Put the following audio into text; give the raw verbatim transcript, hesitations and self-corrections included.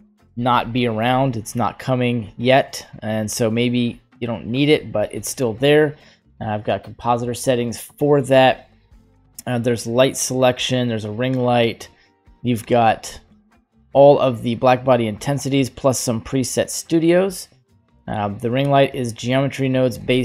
not be around. It's not coming yet, and so maybe you don't need it, but it's still there. Uh, I've got compositor settings for that. Uh, there's light selection, there's a ring light. You've got all of the black body intensities plus some preset studios. Uh, the ring light is geometry nodes based